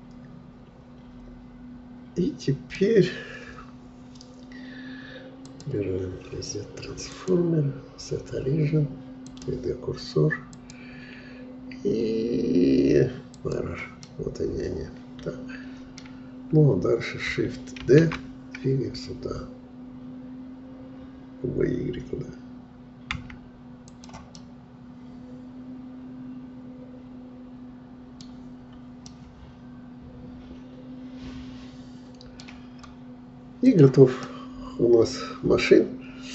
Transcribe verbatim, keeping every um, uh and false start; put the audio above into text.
И теперь берем Z трансформер, Set Origin, три дэ курсор и Mirror. Вот они они. Так. Ну а дальше Shift D, двигаем сюда. В Y куда. И готов у нас машин.